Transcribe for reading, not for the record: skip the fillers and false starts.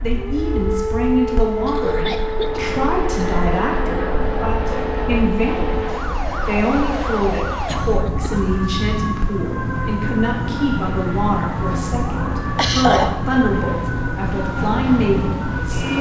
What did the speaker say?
They even sprang into the water and tried to dive after her, but in vain. They only floated corks in the enchanted pool and could not keep underwater for a second. Hurled thunderbolts after the flying maiden.